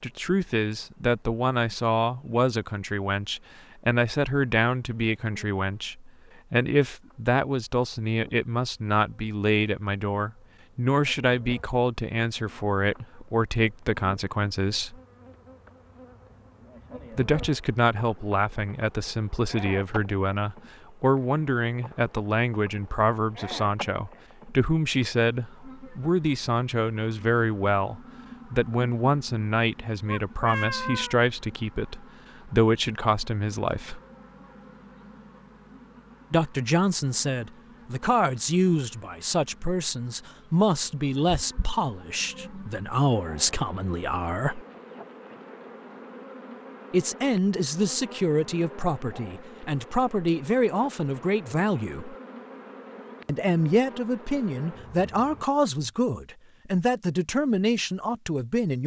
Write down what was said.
The truth is that the one I saw was a country wench, and I set her down to be a country wench. And if that was Dulcinea, it must not be laid at my door, nor should I be called to answer for it, or take the consequences." The Duchess could not help laughing at the simplicity of her duenna, or wondering at the language and proverbs of Sancho, to whom she said, "Worthy Sancho knows very well that when once a knight has made a promise, he strives to keep it, though it should cost him his life." Dr. Johnson said, "The cards used by such persons must be less polished than ours commonly are. Its end is the security of property, and property very often of great value. And am yet of opinion that our cause was good, and that the determination ought to have been in